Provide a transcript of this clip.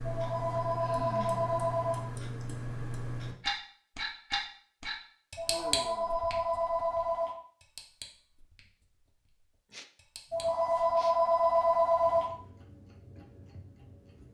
(no speech)